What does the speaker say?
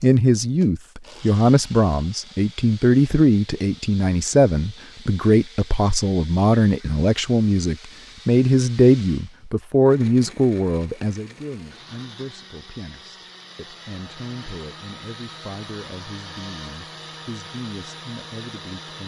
In his youth, Johannes Brahms, 1833 to 1897, the great apostle of modern intellectual music, made his debut before the musical world as a brilliant and versatile pianist and tone poet in every fiber of his being. His genius inevitably